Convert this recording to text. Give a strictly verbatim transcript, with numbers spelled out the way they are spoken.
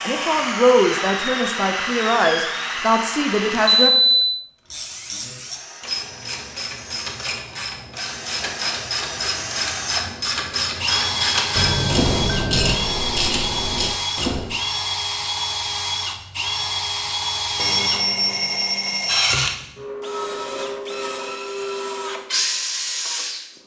If our rose thou turnest thy clear eyes, thou'lt see that it has rep-